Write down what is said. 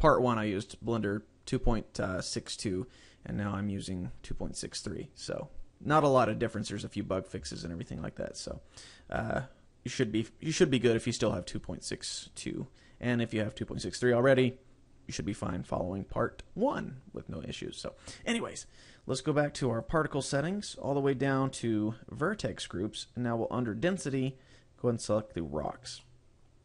part 1 I used Blender 2.62, and now I'm using 2.63. So not a lot of difference. There's a few bug fixes and everything like that. So you should be good if you still have 2.62, and if you have 2.63 already, you should be fine following part 1 with no issues. So anyways, let's go back to our particle settings all the way down to vertex groups, and now we'll, under density, go ahead and select the rocks.